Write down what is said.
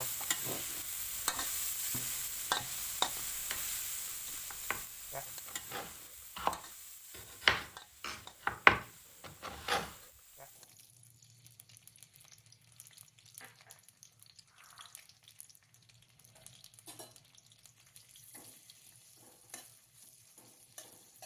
(no speech)